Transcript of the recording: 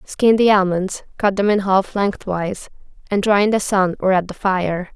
Skin the almonds, cut them in half lengthwise, and dry in the sun or at the fire.